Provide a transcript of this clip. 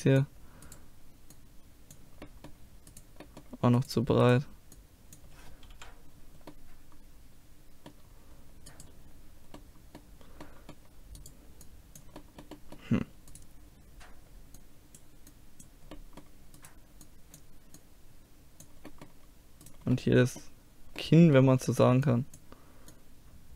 Hier. Auch noch zu breit. Und hier das Kinn, wenn man so sagen kann.